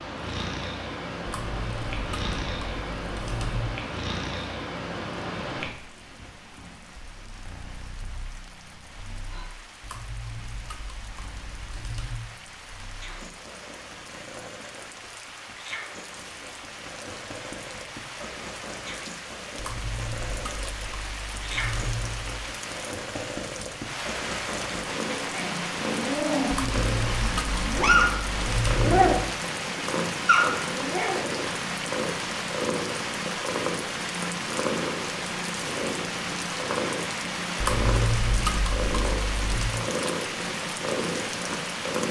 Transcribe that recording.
(no speech)